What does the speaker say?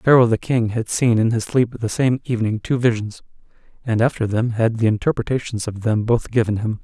Pharaoh the king had seen in his sleep the same evening 2 visions, and after them had the interpretations of them both given him.